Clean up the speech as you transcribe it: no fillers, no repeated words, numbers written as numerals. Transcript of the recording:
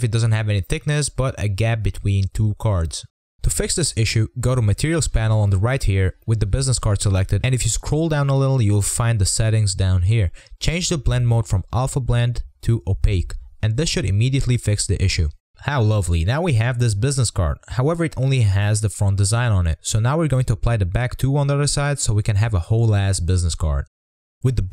if it doesn't have any thickness but a gap between two cards. To fix this issue, go to Materials panel on the right here with the business card selected, and if you scroll down a little, you'll find the settings down here. Change the blend mode from alpha blend to opaque, and this should immediately fix the issue. How lovely, now we have this business card, however it only has the front design on it. So now we're going to apply the back too on the other side so we can have a whole ass business card. With the